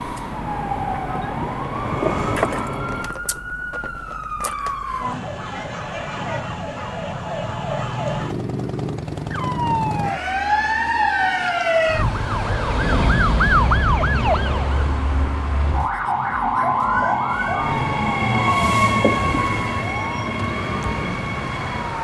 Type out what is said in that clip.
(no speech)